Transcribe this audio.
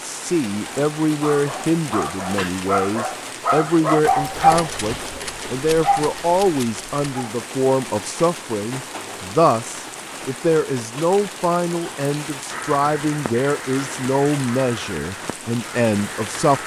see everywhere hindered in many ways, everywhere in conflict, and therefore always under the form of suffering. Thus, if there is no final end of striving, there is no measure and end of suffering.